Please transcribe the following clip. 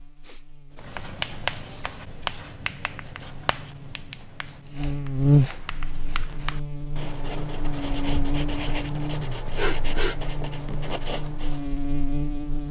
(no speech)